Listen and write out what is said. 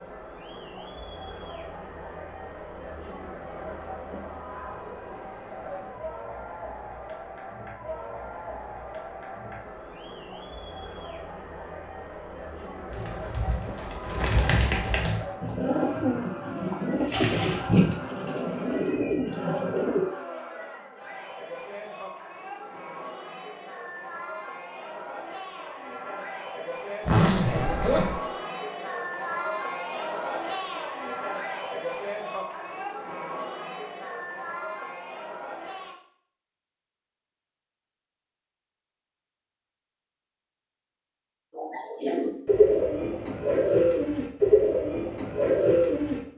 (no speech)